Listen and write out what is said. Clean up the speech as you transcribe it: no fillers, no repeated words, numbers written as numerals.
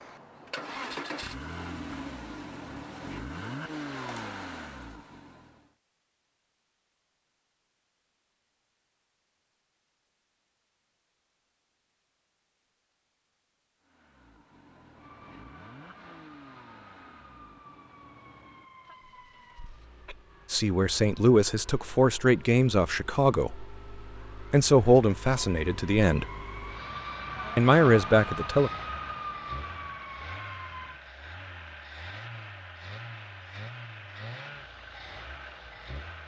See where St. Louis has took 4 straight games off Chicago, and so hold 'em fascinated to the end. And Myra is back at the telephone.